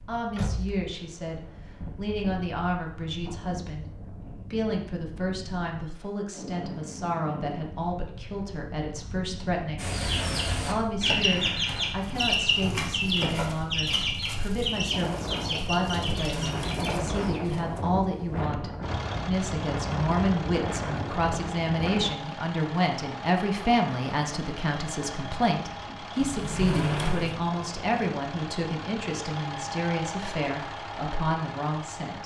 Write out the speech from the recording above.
Monsieur, she said, leaning on the arm of Brigitte's husband, feeling for the first time the full extent of a sorrow that had all but killed her at its first threatening. Monsieur, I cannot stay to see you any longer. Permit my servants to supply my place, and to see that you have all that you want. Witness against Norman Witts in the cross-examination he underwent in every family as to the Countess's complaint, he succeeded in putting almost everyone who took an interest in the mysterious affair upon the wrong scent.